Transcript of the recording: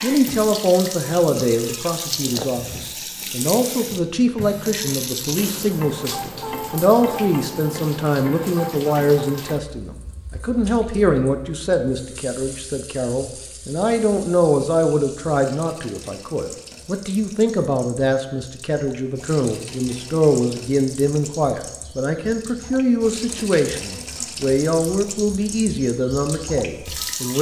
Winning telephoned for Halliday of the prosecutor's office, and also for the chief electrician of the police signal system, and all three spent some time looking at the wires and testing them. "I couldn't help hearing what you said, Mr. Kettridge," said Carroll, "and I don't know as I would have tried not to if I could." "What do you think about it?" asked Mr. Kettridge of the colonel, when the store was again dim and quiet. "But I can procure you a situation where your work will be easier than on the quay, and